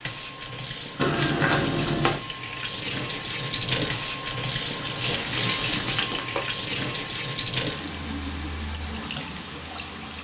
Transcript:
(no speech)